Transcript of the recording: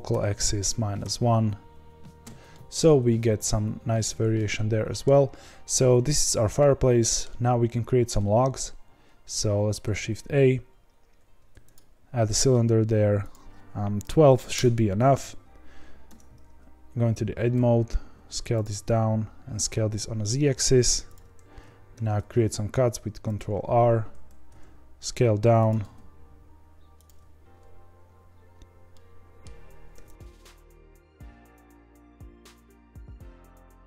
local axis -1. So we get some nice variation there as well. So this is our fireplace. Now we can create some logs. So let's press Shift A, add the cylinder there. 12 should be enough. Go into the edit mode, scale this down and scale this on a Z-axis. Now create some cuts with Ctrl R, scale down.